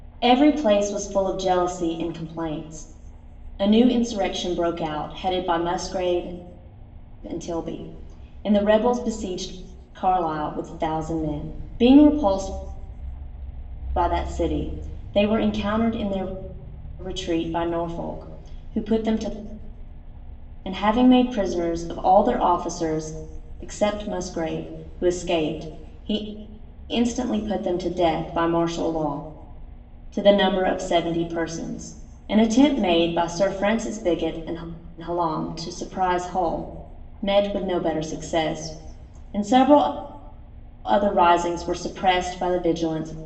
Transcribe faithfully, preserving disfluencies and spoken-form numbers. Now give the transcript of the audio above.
Every place was full of jealousy and complaints. A new insurrection broke out, headed by Musgrave and Tilby, and the rebels besieged Carlisle with a thousand men. Being repulsed by that city, they were encountered in their retreat by Norfolk, who put them to and having made prisoners of all their officers except Musgrave, who escaped, he instantly put them to death by martial law, to the number of seventy persons. An attempt made by Sir Francis Bigot and Hallam to surprise Hull met with no better success, and several other risings were suppressed by the vigilance